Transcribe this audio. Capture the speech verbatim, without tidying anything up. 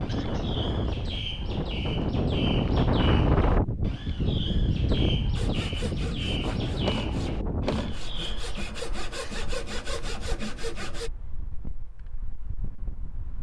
(no speech)